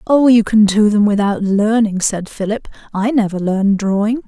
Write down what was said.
"Oh, you can do them without learning," said Philip. "I never learned drawing."